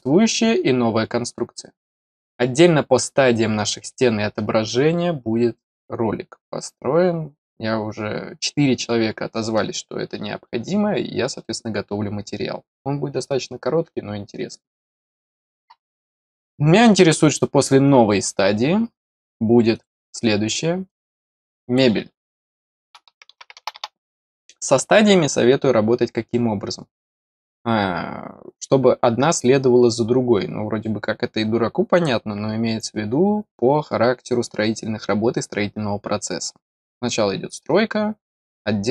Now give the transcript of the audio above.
существующая и новая конструкция. Отдельно по стадиям наших стен и отображения будет ролик построен. Я уже 4 человека отозвались, что это необходимо, и я, соответственно, готовлю материал. Он будет достаточно короткий, но интересный. Меня интересует, что после новой стадии будет следующее. Мебель. Со стадиями советую работать каким образом? Чтобы одна следовала за другой. Ну, вроде бы как это и дураку понятно, но имеется в виду по характеру строительных работ и строительного процесса. Сначала идет стройка, отдельно